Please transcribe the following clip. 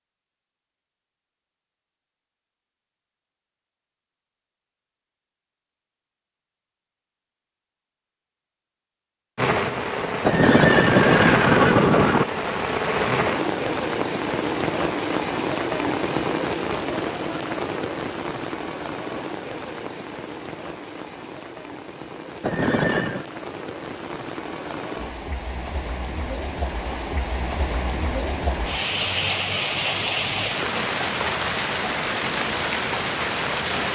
(no speech)